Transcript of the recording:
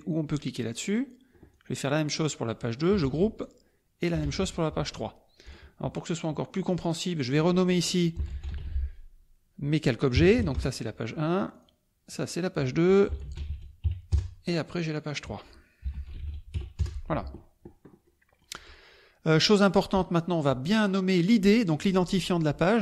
où on peut cliquer là-dessus. Je vais faire la même chose pour la page 2, je groupe, et la même chose pour la page 3. Alors pour que ce soit encore plus compréhensible, je vais renommer ici mes calques objets. Donc ça c'est la page 1, ça c'est la page 2, et après j'ai la page 3. Voilà. Chose importante maintenant, on va bien nommer l'ID, donc l'identifiant de la page.